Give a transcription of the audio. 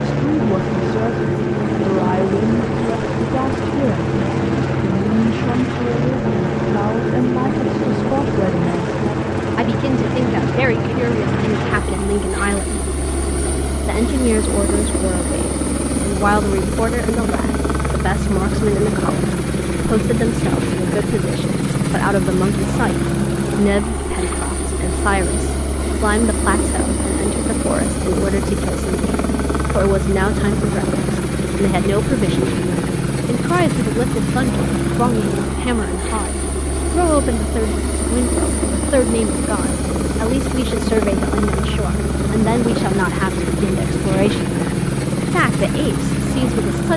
street was deserted, dry wind swept the dust here and there, the moon shone through a river of clouds and lighted the spot where the man slept. I begin to think that very curious things happen in Lincoln Island. The engineer's orders were obeyed, and while the reporter and the lad, the best marksmen in the college, posted themselves in good positions, but out of the monkey's sight, Neb, Pencroft, and Cyrus climbed the plateau and entered the forest in order to kill some game, for it was now time for breakfast, and they had no provisions remaining. And cries of the liquid thunder, thronging with hammer and hod, throw open the third window in the third name of God. At least we should survey the unknown shore, and then we shall not have to begin the exploration. In fact, the apes, seized with a sudden